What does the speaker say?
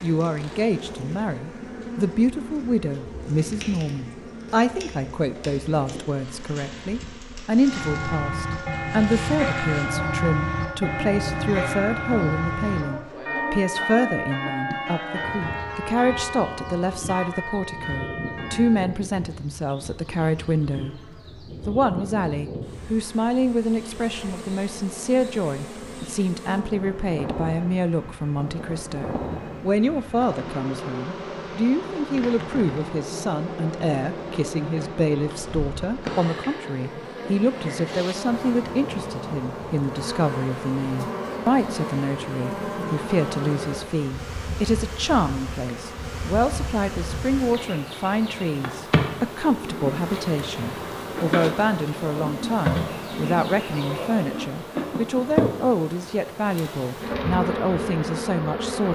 You are engaged to marry the beautiful widow, Mrs. Norman. I think I quote those last words correctly. An interval passed, and the third appearance of Trim took place through a third hole in the paling, pierced further inland up the creek. The carriage stopped at the left side of the portico. 2 men presented themselves at the carriage window. The one was Ali, who, smiling with an expression of the most sincere joy, seemed amply repaid by a mere look from Monte Cristo. When your father comes home, do you think he will approve of his son and heir kissing his bailiff's daughter? On the contrary, he looked as if there was something that interested him in the discovery of the name. Right, said the notary, who feared to lose his fee. It is a charming place, well supplied with spring water and fine trees, a comfortable habitation, although abandoned for a long time, without reckoning the furniture, which although old is yet valuable, now that old things are so much sought